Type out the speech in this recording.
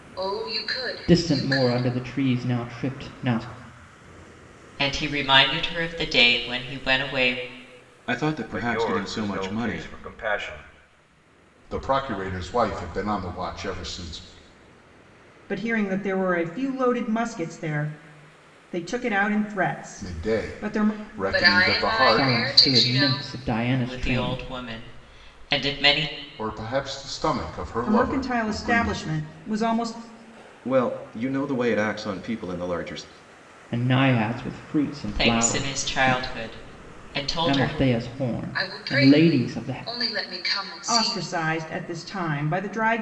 Oh, you could. Distant more under the trees, now tripped, not. And he reminded her of the day when he went away. I thought that perhaps getting so much money... for compassion. The procurator's wife had been on the watch ever since. But hearing that there were a few loaded muskets there, they took it out in threats. Midday. But reckoning that the heart stood nymphs of Diana's with the old woman, and in many... Or perhaps the stomach of her lover. The mercantile establishment was almost... Well, you know the way it acts on people in the larger... And naiads with fruits and flowers. Thanks in his childhood. And told her... Amalthea's horn. And ladies of the... Only let me come and see. Ostracized at this time by the dry